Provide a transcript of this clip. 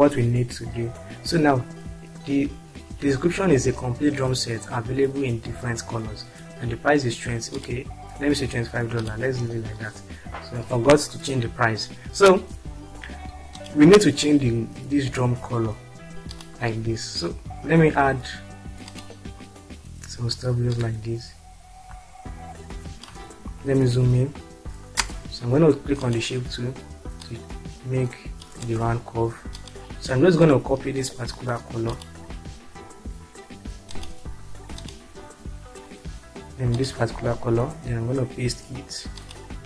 what we need to do. So now the description is a complete drum set available in different colors, and the price is 20. Okay, let me say $25. Let's leave it like that. So I forgot to change the price. So we need to change this drum color like this. So let me add some stuff like this. Let me zoom in. So I'm going to click on the shape tool to make the round curve. So I'm just going to copy this particular color in this particular color, then I'm going to paste it